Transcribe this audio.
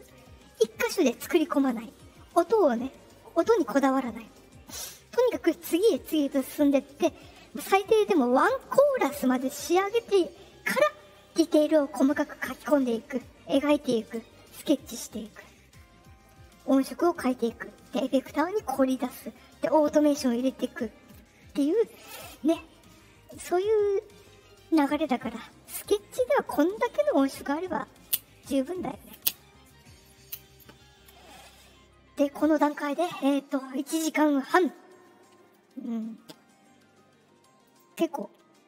一箇所で作り込まない。音にこだわらない。とにかく次へ次へと進んでって、最低でもワンコーラスまで仕上げてからディテールを細かく書き込んでいく、描いていく、スケッチしていく、音色を変えていく、でエフェクターに凝り出す、でオートメーションを入れていくっていうね、そういう流れだから、スケッチではこんだけの音色があれば十分だよね。でこの段階で1時間半、結構